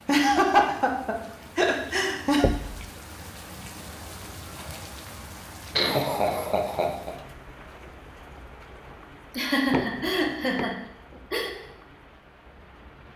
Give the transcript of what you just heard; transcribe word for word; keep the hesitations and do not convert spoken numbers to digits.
(no speech)